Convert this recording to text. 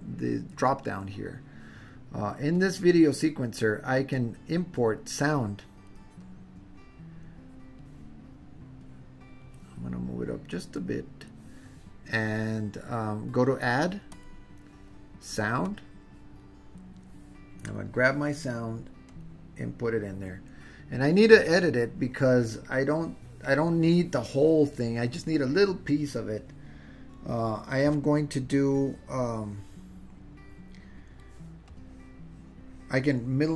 drop down here. In this video sequencer, I can import sound. I'm going to move it up just a bit and go to add sound. I'm going to grab my sound and put it in there. And I need to edit it because I don't need the whole thing. I just need a little piece of it. I am going to do I can